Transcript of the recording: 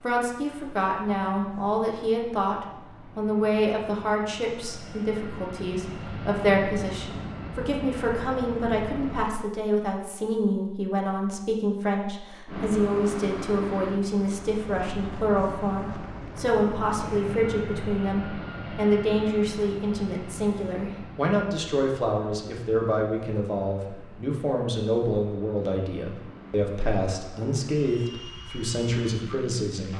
Vronsky forgot now all that he had thought on the way of the hardships and difficulties of their position. "Forgive me for coming, but I couldn't pass the day without seeing you," he went on, speaking French, as he always did, to avoid using the stiff Russian plural form, so impossibly frigid between them, and the dangerously intimate singular. "Why not destroy flowers if thereby we can evolve new forms ennobling the world idea? They have passed unscathed through centuries of criticism